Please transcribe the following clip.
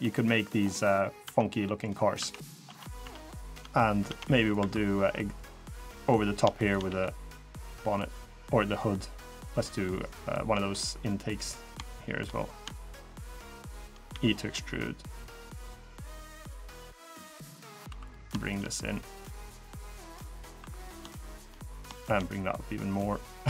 you could make these funky looking cars. And maybe we'll do over the top here with a bonnet or the hood. Let's do one of those intakes here as well. E to extrude. Bring this in. And bring that up even more.